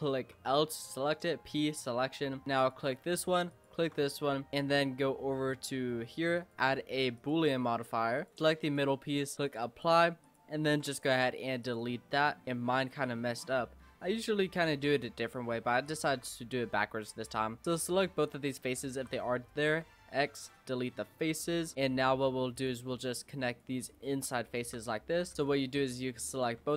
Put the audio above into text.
click else, select it, P selection. Now click this one, and then go over to here, add a Boolean modifier, select the middle piece, click apply, and then just go ahead and delete that. And mine kind of messed up. I usually kind of do it a different way, but I decided to do it backwards this time. So select both of these faces if they are there, X, delete the faces, and now what we'll do is we'll just connect these inside faces like this. So what you do is you select both